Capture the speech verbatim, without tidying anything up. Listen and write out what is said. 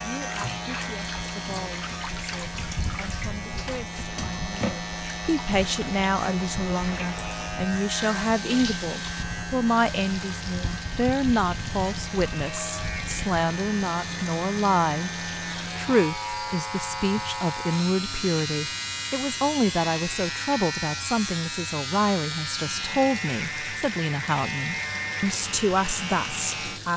You are prettiest of all, he said, and from the first I knew. Be patient now a little longer, and you shall have Ingeborg, for my end is near. Bear not false witness, slander not nor lie. Truth is the speech of inward purity. It was only that I was so troubled about something Missus O'Reilly has just told me, said Lena Houghton. To us thus,